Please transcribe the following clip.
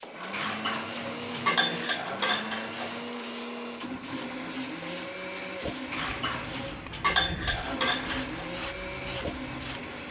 (no speech)